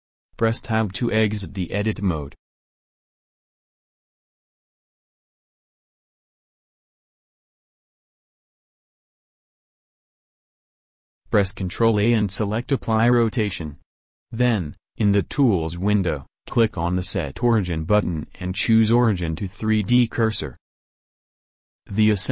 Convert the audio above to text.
Press Tab to exit the edit mode. Press Ctrl A and select Apply Rotation. Then, in the Tools window, click on the Set Origin button and choose Origin to 3D Cursor. The